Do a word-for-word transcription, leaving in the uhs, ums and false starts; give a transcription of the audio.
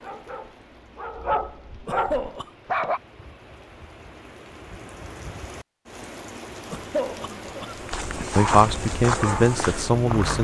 Wake Fox became convinced that someone was